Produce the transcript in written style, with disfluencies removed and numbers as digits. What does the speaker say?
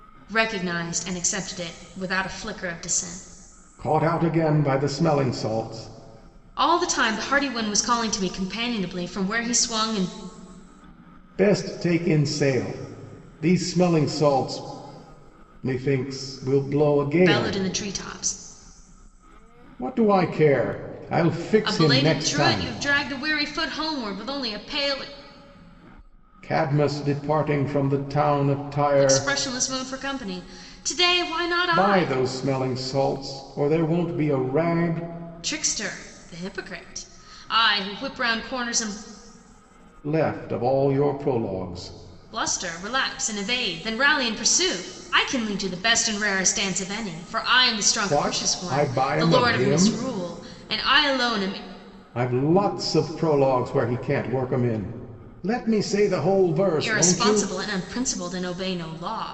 Recognized and accepted it without a flicker of dissent. Caught out again by the smelling salts. All the time the Hardy One was calling to me companionably from where he swung and... Best take in sail. These smelling salts, methinks, will blow a gale. Bellowed in the treetops. What do I care? I'll fix him next time. A belated druid, you've dragged a weary foot homeward with only a pale... Cadmus departing from the town of Tyre. Expressionless mood for company. Today, why not I? Buy those smelling salts, or there won't be a rag. Trickster, the hypocrite. I, who whip round corners and... Left of all your prologues. Bluster, relax, and evade, then rally and pursue. I can lead you the best and rarest dance of any, for I am the strong capricious one, the lord of misrule, and I alone am... I've lots of prologues where he can't work 'em in. Let me say the whole verse, irresponsible and unprincipled and obey no law.